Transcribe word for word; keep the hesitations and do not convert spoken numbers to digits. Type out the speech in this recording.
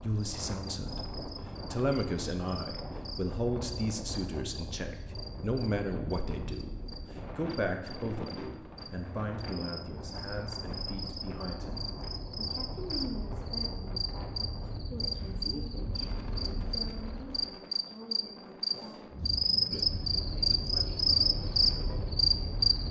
Ulysses answered, Telemachus and I will hold these suitors in check, no matter what they do. Go back, both of you, and bind Melanthius' hands and feet behind him. When Captain Nemo heard this order, he was transfigured and fell into a stone with the thought